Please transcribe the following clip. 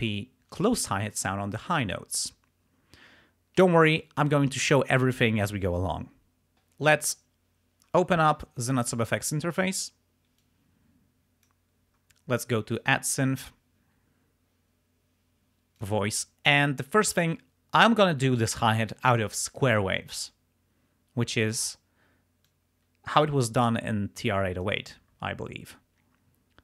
the close hi-hat sound on the high notes. Don't worry, I'm going to show everything as we go along. Let's open up the NetSubFX interface. Let's go to Add Synth, Voice, and the first thing, I'm going to do this hi-hat out of square waves, which is how it was done in TR-808, I believe.